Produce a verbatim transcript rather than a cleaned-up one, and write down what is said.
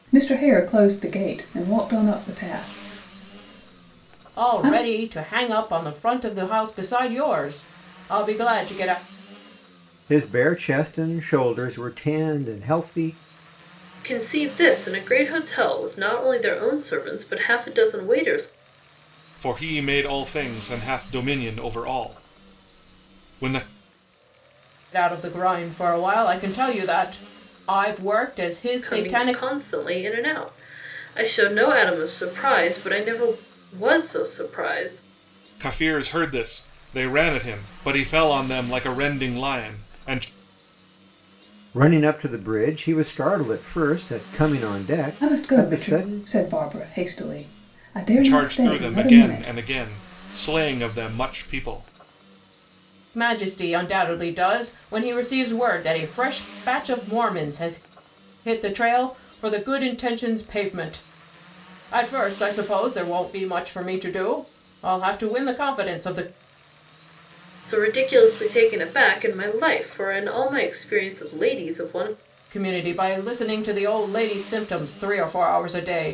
Mister Hare closed the gate and walked on up the path. All I'm... ready to hang up on the front of the house beside yours. I'll be glad to get up. His bare chest and shoulders were tanned and healthy. Conceive this, in a great hotel with not only their own servants, but half a dozen waiters. For he made all things, and hath dominion over all. When the... out of the grind for a while, I can tell you that. I've worked as his Coming satanic... constantly in and out. I showed no atom of surprise, but I never was so surprised. Kafirs heard this. They ran at him, but he fell on them like a rending lion, and... Running up to the bridge, he was startled at first at coming on deck. I must go, Richard, sudden... said Barbara hastily. I dare not stay through them again minute. and again, slaying of them much people. Majesty undoubtedly does, when he receives word that a fresh batch of Mormons has hit the trail for the Good Intentions pavement. At first, I suppose there won't be much for me to do. I'll have to win the confidence of the... So ridiculously taken aback in my life, for in all my experience with ladies of one community by listening to the old lady's symptoms three or four hours a day,